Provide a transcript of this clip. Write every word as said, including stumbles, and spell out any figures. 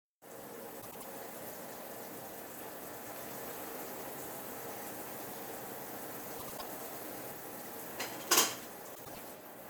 (no speech)